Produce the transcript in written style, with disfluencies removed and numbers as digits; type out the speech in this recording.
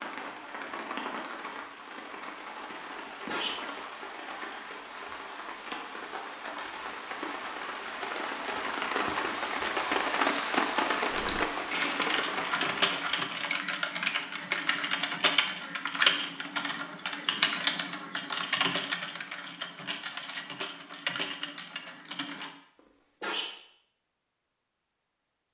(no speech)